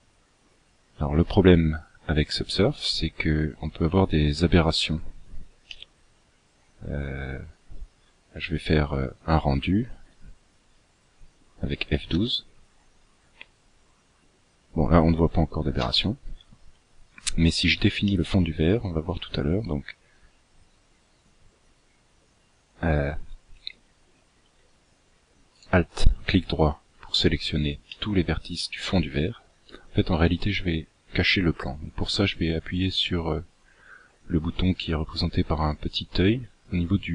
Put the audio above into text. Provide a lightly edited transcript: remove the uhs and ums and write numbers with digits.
Alors le problème avec Subsurf, c'est que on peut avoir des aberrations. Je vais faire un rendu avec F12. Bon, là on ne voit pas encore d'aberration. Mais si je définis le fond du verre, on va voir tout à l'heure, donc Alt, clic droit pour sélectionner tous les vertices du fond du verre. En fait, en réalité, je vais cacher le plan. Pour ça, je vais appuyer sur le bouton qui est représenté par un petit œil au niveau du